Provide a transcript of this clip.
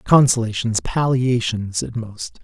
consolations, palliations at most.